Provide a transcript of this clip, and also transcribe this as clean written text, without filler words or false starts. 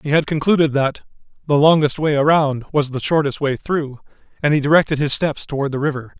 He had concluded that the longest way around was the shortest way through, and he directed his steps toward the river,